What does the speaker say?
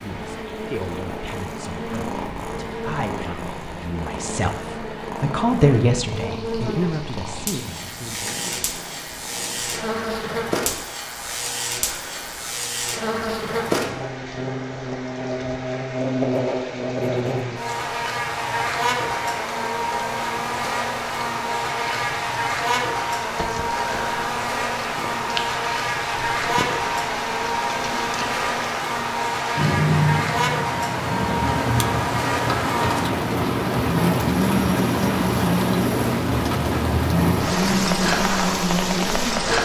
Still your parents I found myself. I called there yesterday and interrupted a scene.